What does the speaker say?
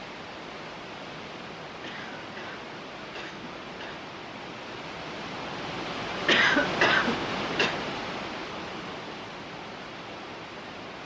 (no speech)